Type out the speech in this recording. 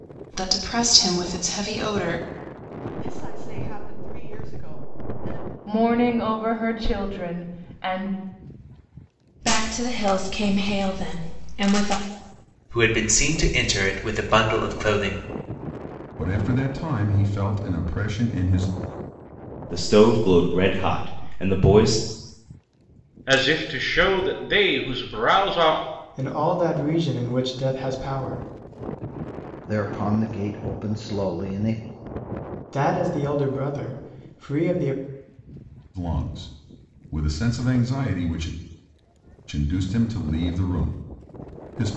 that depressed him with its heavy odor. This, I'd say, happened 3 years ago. Mourning over her children, and... Back to the hills came Hale then, and with who had been seen to enter it with a bundle of clothing. But after that time he felt an oppression in his... The stove glowed red hot, and the boys... As if to show that they whose brows are... In all that region in which death has power. Thereupon the gate opened slowly, and they... Dad as the elder brother, free of the... lungs, with a sense of anxiety which induced him to leave the room.